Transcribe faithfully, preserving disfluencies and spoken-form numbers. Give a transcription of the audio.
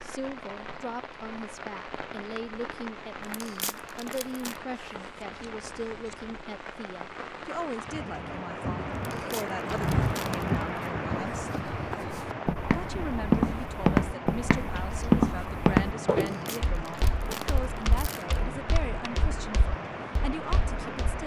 Silver dropped on his back and lay looking at the moon, under the impression that he was still looking at Thea. He always did like him, I thought, before that other man came down on him once. Don't you remember he told us that Mister Palliser is about the grandest grandee of them all? Because in that way it is a very unchristian firm, and you ought to keep it still.